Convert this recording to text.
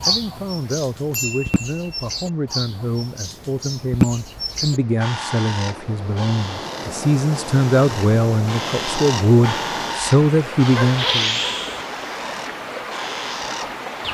Having found out all he wished to know, Pahom returned home as autumn came on and began selling off his belongings. The seasons turned out well and the crops were good, so that he began to